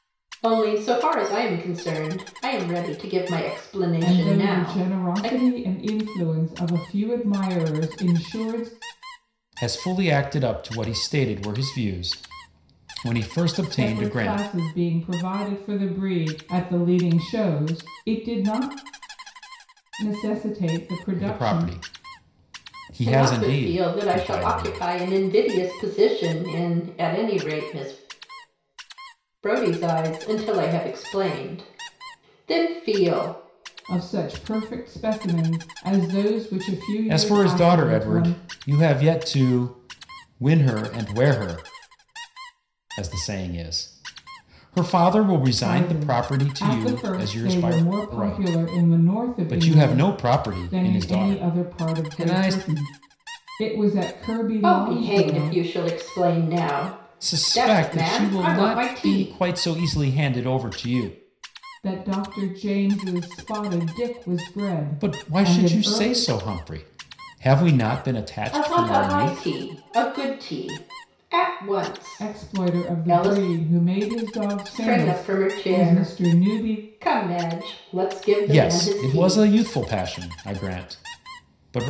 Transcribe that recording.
Only, so far as I am concerned, I am ready to give my explanation now. The generosity and influence of a few admirers ensured has fully acted up to what he stated were his views when he first obtained a grant. Classes being provided for the breed at the leading shows, it did not necessitate the production of the property. He has indeed. I feel that I shall occupy an invidious position in, at any rate, Miss Brody's eyes, until I have explained. Then feel of such perfect specimens as those which a few years As for his daughter, Edward, you have yet to win her and wear her, as the saying is. Her father will resign the property to you as yours by right, but you have no property in his daughter. It was at Kirby. Oh, be hanged if you shall explain now. Suspect that she will not be quite so easily handed over to you. That Dr. James's spotted dick was bred. But why should you say so, Humphrey? Have we not been attached from our youth? Tea, a good tea. At once. Exploiter of the breed who made his dog famous from her chair. Was Mr. Newby. Come, Madge, let's give the man his tea. It was a youthful passion, I grant. But